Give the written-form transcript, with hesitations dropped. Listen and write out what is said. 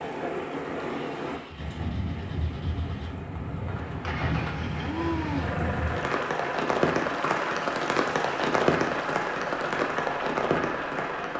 (no speech)